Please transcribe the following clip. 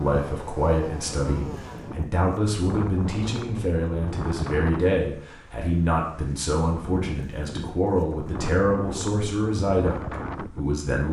life of quiet and study, and doubtless would have been teaching in Fairyland to this very day, had he not been so unfortunate as to quarrel with the terrible sorcerer Zyda, who was then